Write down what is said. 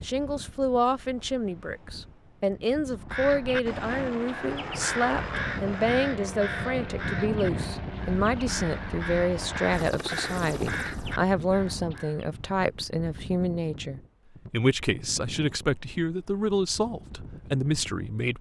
Shingles flew off in chimney bricks, and ends of corrugated iron roofing slapped and banged as though frantic to be loose. In my descent through various strata of society, I have learned something of types and of human nature. In which case, I should expect to hear that the riddle is solved, and the mystery made